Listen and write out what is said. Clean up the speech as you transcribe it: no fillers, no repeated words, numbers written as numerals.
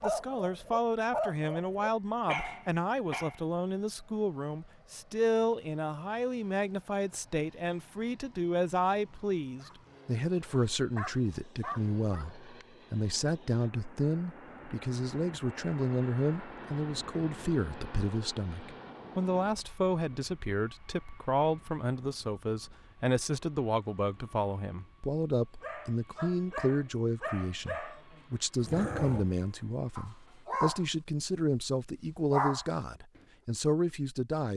The scholars followed after him in a wild mob, and I was left alone in the schoolroom, still in a highly magnified state and free to do as I pleased. They headed for a certain tree that ticked me well, and they sat down to Thin because his legs were trembling under him and there was cold fear at the pit of his stomach. When the last foe had disappeared, Tip crawled from under the sofas and assisted the Wogglebug to follow him. Swallowed up in the clean, clear joy of creation, which does not come to man too often, lest he should consider himself the equal of his God, and so refuse to die